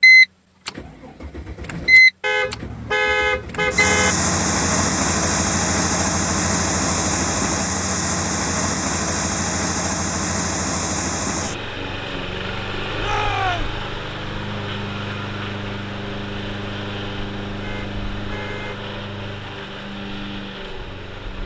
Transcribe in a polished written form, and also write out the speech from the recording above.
(no speech)